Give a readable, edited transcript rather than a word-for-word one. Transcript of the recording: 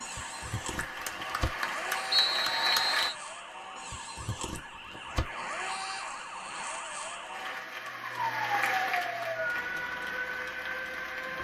(no speech)